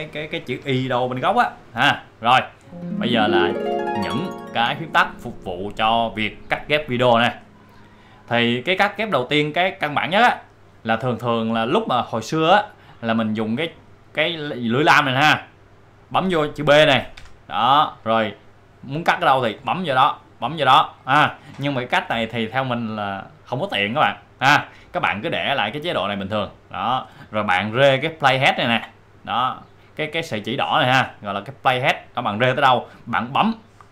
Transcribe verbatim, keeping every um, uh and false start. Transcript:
cái cái chữ Y đâu bên góc á ha. Rồi bây giờ là những cái phím tắt phục vụ cho việc cắt ghép video này. Thì cái cắt ghép đầu tiên, cái căn bản nhất á, là thường thường là lúc mà hồi xưa á, là mình dùng cái cái lưỡi lam này ha, bấm vô chữ B này đó, rồi muốn cắt ở đâu thì bấm vào đó, bấm vào đó à. Nhưng mà cái cách này thì theo mình là không có tiện các bạn ha. Các bạn cứ để lại cái chế độ này bình thường đó, rồi bạn rê cái playhead này nè đó, cái cái sợi chỉ đỏ này ha, gọi là cái playhead đó, bạn rê tới đâu bạn bấm